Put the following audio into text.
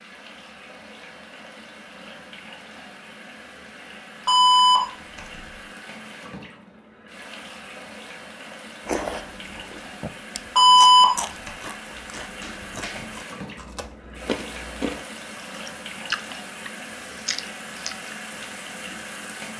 (no speech)